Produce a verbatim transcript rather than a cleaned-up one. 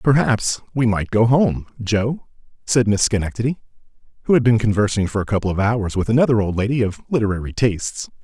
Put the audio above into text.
"Perhaps we might go home, Joe," said Miss Schenectady, who had been conversing for a couple of hours with another old lady of literary tastes.